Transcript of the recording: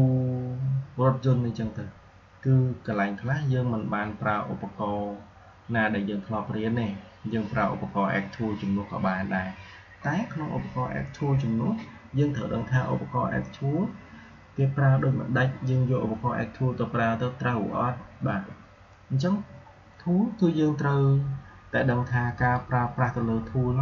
รถยนต์ในจังแต่คือกระไรคล้ายยังมันบานปลาอุปกรณ์นาได้ยังคลอบเรียนเนี่ยยังปลาอุปกรณ์แอคทูจุ่มนกกับบานได้แต่ขนมอุปกรณ์แอคทูจุ่มนกยังเถอะดังท่าอุปกรณ์แอคทูเกี่ยวปลาโดยมันได้ยังโยอุปกรณ์แอคทูตัวปลาตัวเต่าออดบ่าจังทูตัวยังเต่าแต่ดังท่าการปลาตัวเลือทู